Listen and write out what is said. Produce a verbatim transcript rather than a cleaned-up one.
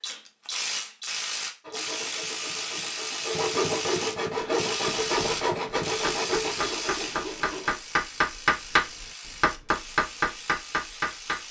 (no speech)